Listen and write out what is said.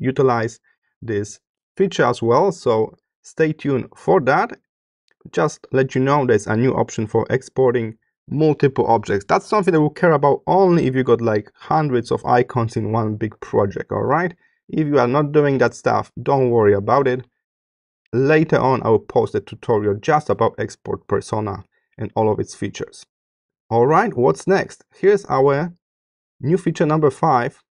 utilize this feature as well, so stay tuned for that. Just let you know there's a new option for exporting multiple objects. That's something that we'll care about only if you got like hundreds of icons in one big project. All right, if you are not doing that stuff, don't worry about it. Later on I will post a tutorial just about export persona and all of its features. All right, what's next? Here's our new feature number 5,